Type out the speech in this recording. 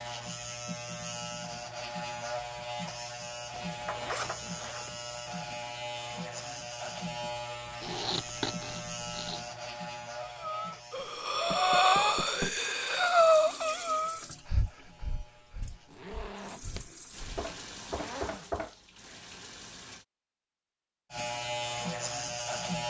(no speech)